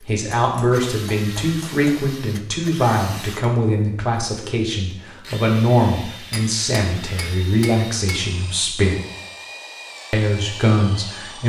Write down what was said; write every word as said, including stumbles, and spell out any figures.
His outbursts had been too frequent and too violent to come within the classification of a normal and sanitary relaxation of spirit. Bears, guns,